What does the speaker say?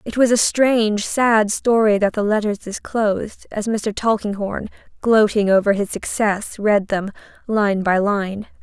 It was a strange, sad story that the letters disclosed, as Mr. Tulkinghorn, gloating over his success, read them, line by line.